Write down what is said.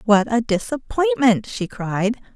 "What a disappointment!" she cried.